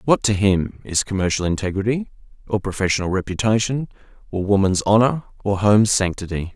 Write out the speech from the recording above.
What to him is commercial integrity, or professional reputation, or woman's honour, or home's sanctity?